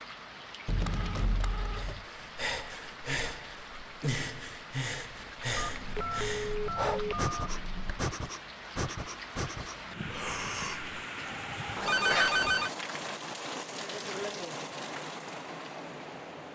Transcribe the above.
(no speech)